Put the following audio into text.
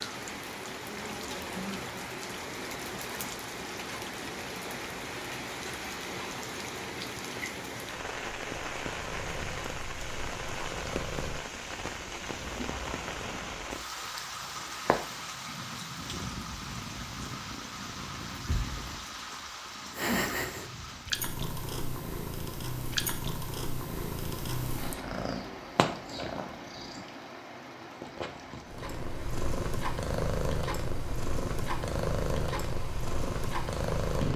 (no speech)